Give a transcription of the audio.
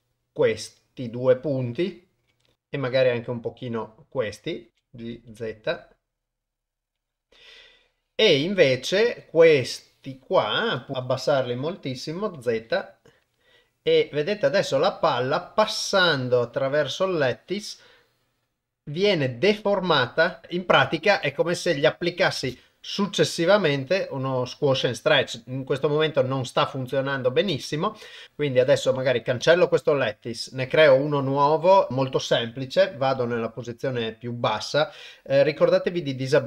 questi due punti e magari anche un pochino questi di Z, e invece questi qua abbassarli moltissimo, Z, e vedete adesso la palla passando attraverso il lattice viene deformata. In pratica è come se gli applicassi successivamente uno squash and stretch. In questo momento non sta funzionando benissimo, quindi adesso magari cancello questo lattice, ne creo uno nuovo molto semplice, vado nella posizione più bassa. Ricordatevi di disabilitare